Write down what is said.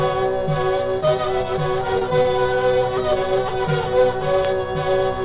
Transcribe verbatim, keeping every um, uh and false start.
(no speech)